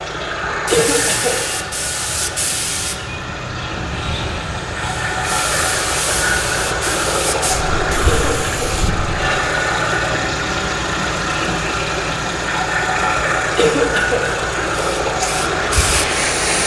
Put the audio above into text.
(no speech)